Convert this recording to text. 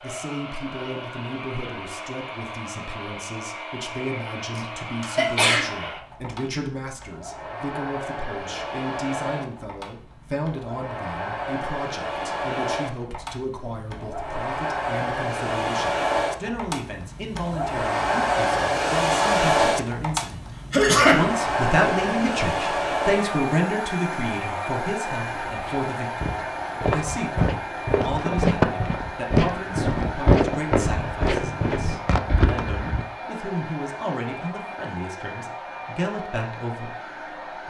The silly people of the neighborhood were struck with these appearances, which they imagined to be supernatural, and Richard Masters, vicar of the parish, a designing fellow, founded on them a project in which he hoped to acquire both profit and consideration. General events involuntarily inclusive from some particular incident. Once, without naming the church, thanks were rendered to the Creator for his help and for the victory. I see, in all that is happening, that Providence requires great sacrifices in this. The landowner, with whom he was already on the friendliest terms, galloped back over